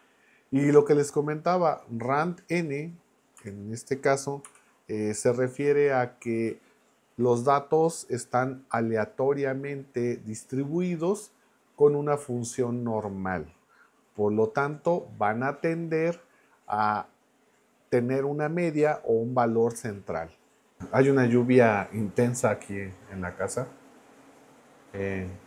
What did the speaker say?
Y lo que les comentaba, RAND-N, en este caso, se refiere a que los datos están aleatoriamente distribuidos con una función normal. Por lo tanto, van a tender a tener una media o un valor central. Hay una lluvia intensa aquí en la casa.